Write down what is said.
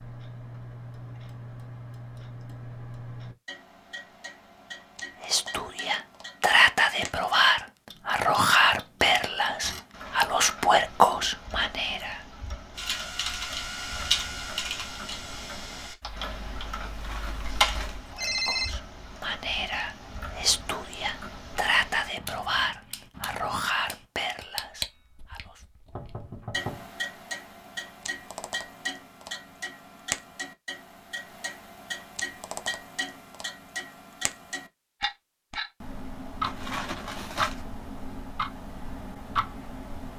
Estudia, trata de probar, arrojar perlas a los puercos, manera. Manera, estudia, trata de probar, arrojar perlas a los...